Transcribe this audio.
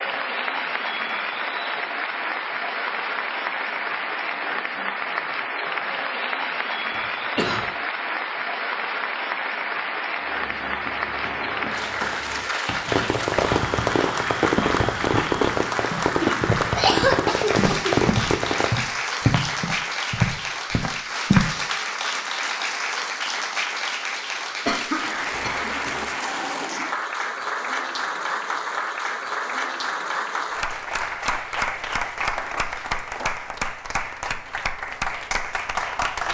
(no speech)